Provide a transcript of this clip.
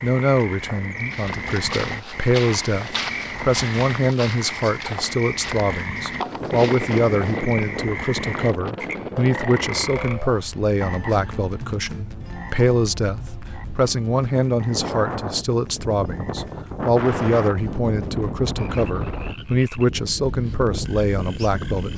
"No, no," returned Monte Cristo, pale as death, pressing one hand on his heart to still its throbbings, while with the other he pointed to a crystal cover, beneath which a silken purse lay on a black velvet cushion. Pale as death, pressing one hand on his heart to still its throbbings, while with the other he pointed to a crystal cover, beneath which a silken purse lay on a black velvet